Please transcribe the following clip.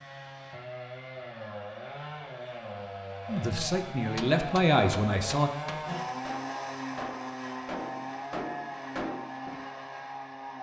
The sight nearly left my eyes when I saw